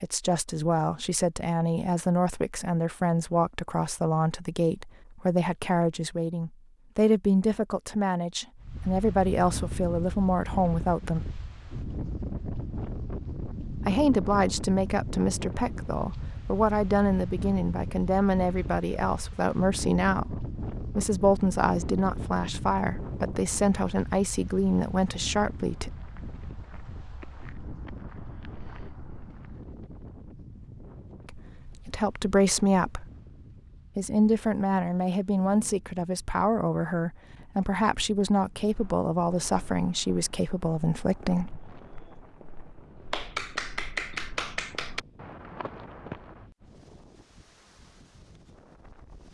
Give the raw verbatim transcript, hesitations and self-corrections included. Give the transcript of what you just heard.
"It's just as well," she said to Annie as the Northwicks and their friends walked across the lawn to the gate, where they had carriages waiting. "They'd have been difficult to manage, and everybody else will feel a little more at home without them." "I hain't obliged to make up to Mister Peck, though, for what I done in the beginning by condemning everybody else without mercy now." Missus Bolton's eyes did not flash fire, but they sent out an icy gleam that went as sharply to It helped to brace me up. His indifferent manner may have been one secret of his power over her, and perhaps she was not capable of all the suffering she was capable of inflicting.